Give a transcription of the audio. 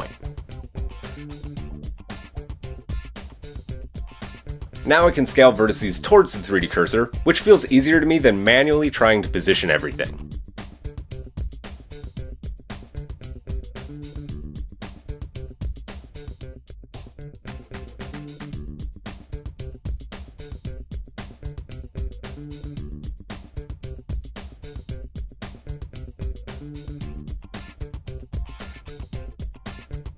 Now I can scale vertices towards the 3D cursor, which feels easier to me than manually trying to position everything.